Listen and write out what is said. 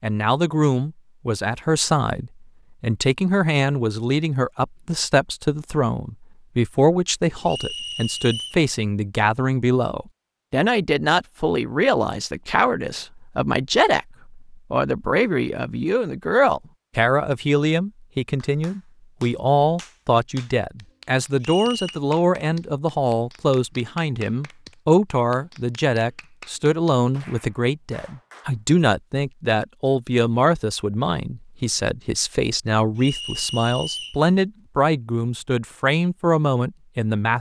and now the groom was at her side, and taking her hand was leading her up the steps to the throne, before which they halted and stood facing the gathering below. Then I did not fully realize the cowardice of my Jeddak, or the bravery of you and the girl. Kara of Helium, he continued, we all thought you dead. As the doors at the lower end of the hall closed behind him, Otar the Jeddak stood alone with the great dead. I do not think that Olvia Marthas would mind, he said, his face now wreathed with smiles. Splendid bridegroom stood framed for a moment in the